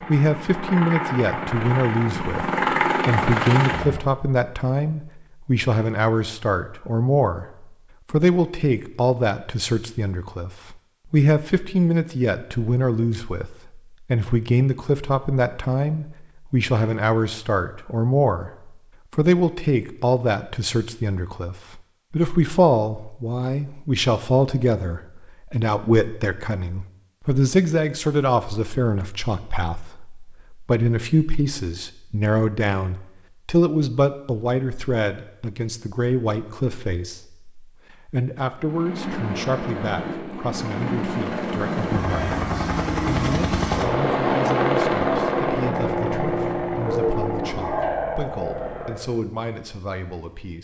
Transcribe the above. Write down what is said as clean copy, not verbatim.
We have 15 minutes yet to win or lose with, and if we gain the cliff top in that time, we shall have an hour's start, or more, for they will take all that to search the undercliff. We have 15 minutes yet to win or lose with, and if we gain the cliff top in that time, we shall have an hour's start, or more, for they will take all that to search the undercliff. But if we fall, why, we shall fall together, and outwit their cunning. For the zigzag started off as a fair enough chalk path, but in a few paces narrowed down, till it was but a wider thread against the grey-white cliff face, and afterwards turned sharply back, crossing 100 feet directly behind us. And yet, he had left the turf and was upon the chalk, twinkled, and so would mine it so valuable a piece.